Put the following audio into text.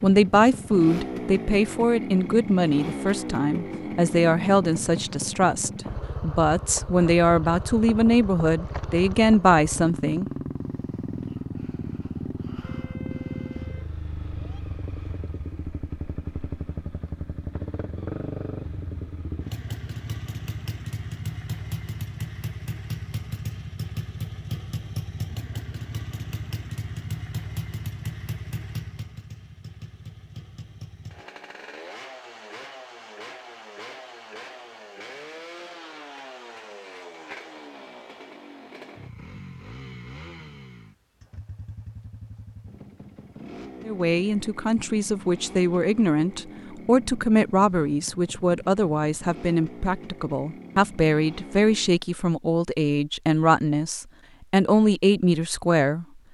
When they buy food, they pay for it in good money the first time, as they are held in such distrust. But when they are about to leave a neighborhood, they again buy something. Their way into countries of which they were ignorant, or to commit robberies which would otherwise have been impracticable, half-buried, very shaky from old age and rottenness, and only 8 meters square,